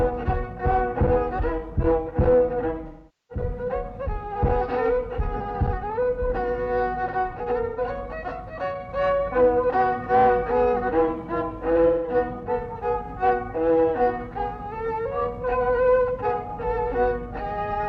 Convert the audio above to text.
(no speech)